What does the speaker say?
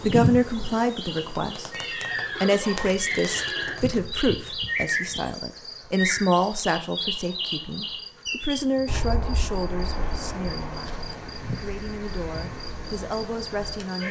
The governor complied with the request, and as he placed this "bit of proof," as he styled it, in a small satchel for safekeeping, the prisoner shrugged his shoulders with a sneering laugh. The grating in the door, his elbows resting on